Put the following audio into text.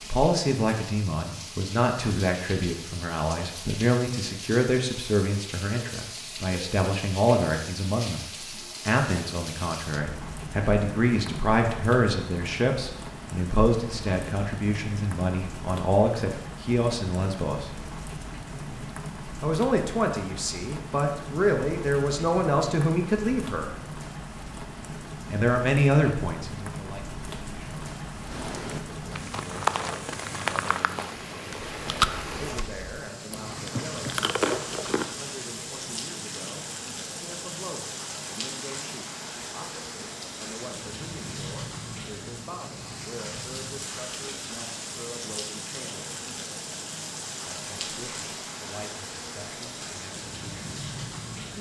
Policy of Lacedaemon was not to exact tribute from her allies, but merely to secure their subservience to her interests by establishing oligarchies among them. Athens, on the contrary, had by degrees deprived hers of their ships and imposed instead contributions in money on all except Chios and Lesbos. I was only 20, you see, but really there was no one else to whom he could leave her. And there are many other points in which the life over there at the mouth of the river, 120 years ago, camp of Logan, the midday sheep, opposite, on the West Virginia shore, is his body, where a third was treacherous massacre of Logan's family. The life